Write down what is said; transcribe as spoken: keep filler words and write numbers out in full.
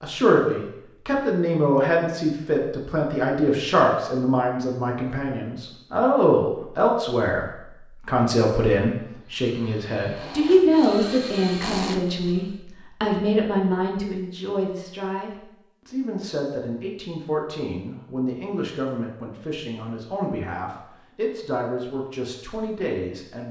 Assuredly, Captain Nemo hadn't seen fit to plant the idea of sharks in the minds of my companions. "Oh, elsewhere," Conseil put in, shaking his head. "Do you know," said Anne confidentially, "I've made up my mind to enjoy this drive." It's even said that in eighteen fourteen, when the English government went fishing on his own behalf, its divers worked just twenty days and